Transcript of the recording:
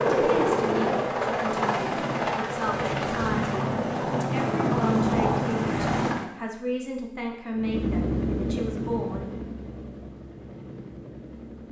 Yes, it's every voluntary creature has reason to thank her Maker that she was born